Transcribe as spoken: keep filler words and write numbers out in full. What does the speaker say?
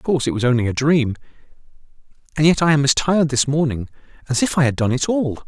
Of course, it was only a dream. And yet I am as tired this morning as if I had done it all.